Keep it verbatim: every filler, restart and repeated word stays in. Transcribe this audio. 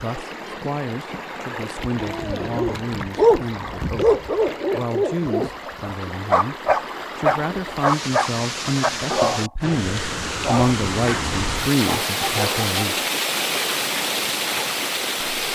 Thus, squires should be swindled in long rooms trimmed with oak, while Jews, on the other hand, should rather find themselves unexpectedly penniless among the lights and screens of the cafe.